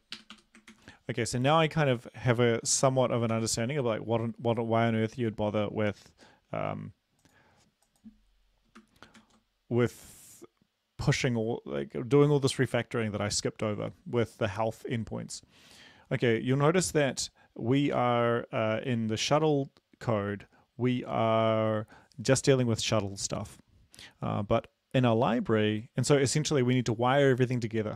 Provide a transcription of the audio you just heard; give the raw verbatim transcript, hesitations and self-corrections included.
Okay, so now I kind of have a somewhat of an understanding of like what, what why on earth you'd bother with um, with pushing all like doing all this refactoring that I skipped over with the health endpoints. Okay, you'll notice that we are uh, in the shuttle code. We are just dealing with shuttle stuff, uh, but in our library, and so essentially we need to wire everything together.